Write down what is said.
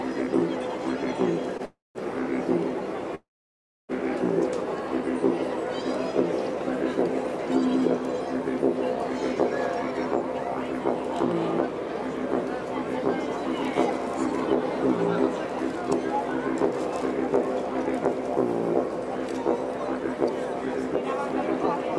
(no speech)